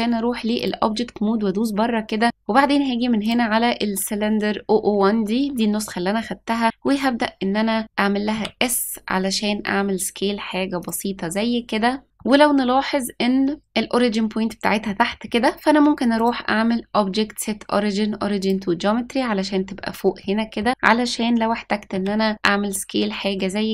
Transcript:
عشان اروح للاوبجكت مود وادوس بره كده، وبعدين هاجي من هنا على السلندر 001 دي النسخه اللي انا خدتها، وهبدا ان انا اعمل لها اس علشان اعمل سكيل حاجه بسيطه زي كده. ولو نلاحظ ان الاوريجين بوينت بتاعتها تحت كده، فانا ممكن اروح اعمل object set origin to geometry علشان تبقى فوق هنا كده، علشان لو احتجت ان انا اعمل سكيل حاجه زي